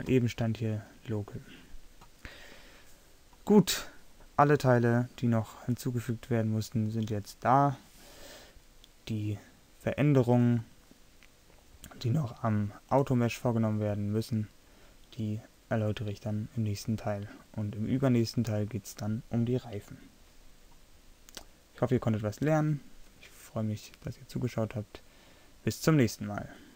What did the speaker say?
Eben stand hier Local. Gut, alle Teile, die noch hinzugefügt werden mussten, sind jetzt da. Die Veränderungen, die noch am Automesh vorgenommen werden müssen, die erläutere ich dann im nächsten Teil. Und im übernächsten Teil geht es dann um die Reifen. Ich hoffe, ihr konntet was lernen. Ich freue mich, dass ihr zugeschaut habt. Bis zum nächsten Mal.